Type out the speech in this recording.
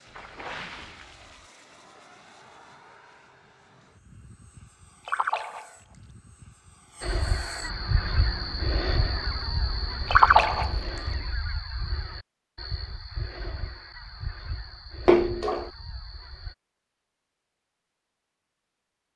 (no speech)